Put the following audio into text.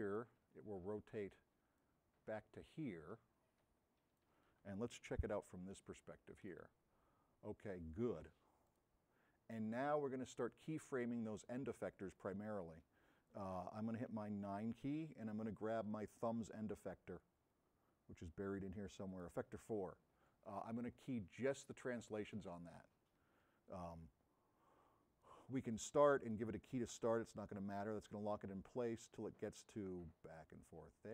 Here, it will rotate back to here. And let's check it out from this perspective here. Okay, good. And now we're going to start keyframing those end effectors primarily. I'm going to hit my 9 key, and I'm going to grab my thumb's end effector, which is buried in here somewhere, effector 4. I'm going to key just the translations on that. We can start and give it a key to start. It's not going to matter. That's going to lock it in place till it gets to back and forth there.